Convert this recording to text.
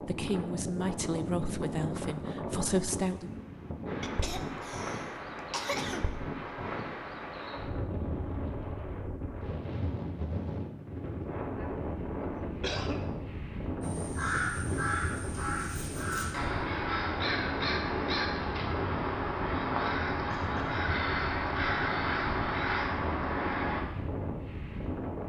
The king was mightily wroth with Elphin for so stout.